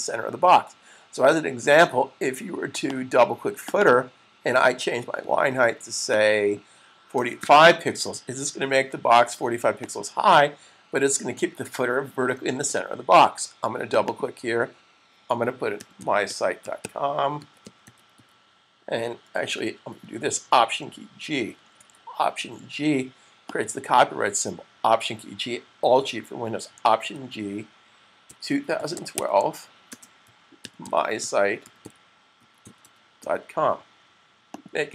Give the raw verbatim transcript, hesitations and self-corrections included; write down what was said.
center of the box. So as an example, if you were to double-click footer and I change my line height to, say, forty-five pixels, is this going to make the box forty-five pixels high, but it's going to keep the footer vertically in the center of the box. I'm going to double-click here. I'm going to put it my site dot com. And actually, I'm going to do this, Option key G. Option G creates the copyright symbol. Option key G, Alt G for Windows. Option G, two thousand twelve, my site dot com.